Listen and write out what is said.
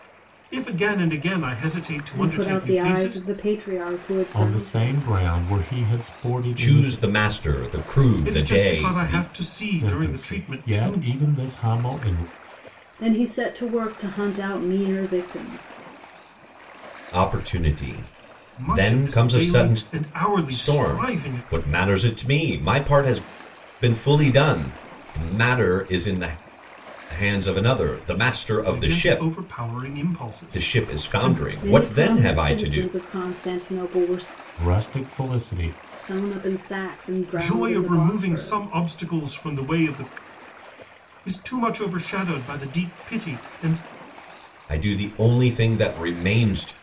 If again and again I hesitate to undertake put out the eyes of the patriarch who had on the same ground where he had sported. Choose the master, the crew, the day. It's just because I have to see during the treatment too. Even this homo in. Then he set to work to hunt out meaner victims. Opportunity. Then comes a sudden storm. What matters it to me? My part has been fully done. The matter is in the hands of another, the master of the ship. Overpowering impulses. The ship is foundering. What then have I to do? Of Constantinople were rustic felicity, sewn up in sacks and drowned joy of removing some obstacles from the way of the is too much overshadowed by the deep pity and I do the only thing that remains